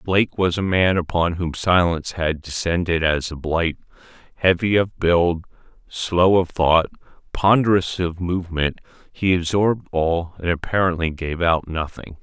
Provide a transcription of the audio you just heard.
Blake was a man upon whom silence had descended as a blight, heavy of build, slow of thought, ponderous of movement. He absorbed all and apparently gave out nothing.